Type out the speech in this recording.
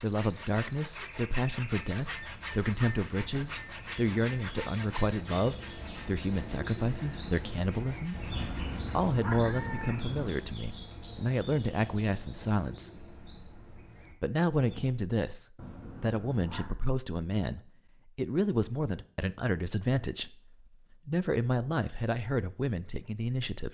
their love of darkness, their passion for death, their contempt of riches, their yearning after unrequited love, their human sacrifices, their cannibalism, all had more or less become familiar to me, and I had learned to acquiesce in silence. But now when it came to this, that a woman should propose to a man, it really was more than at an utter disadvantage. Never in my life had I heard of women taking the initiative.